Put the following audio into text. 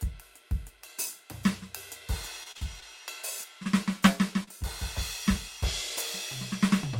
(no speech)